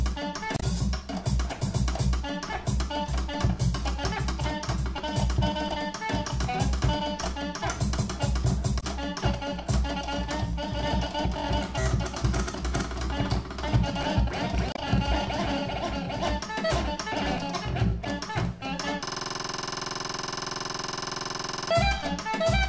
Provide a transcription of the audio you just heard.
(no speech)